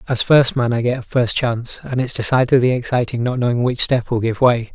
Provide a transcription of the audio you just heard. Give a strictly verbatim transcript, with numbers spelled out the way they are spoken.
As first man I get a first chance, and it's decidedly exciting not knowing which step will give way.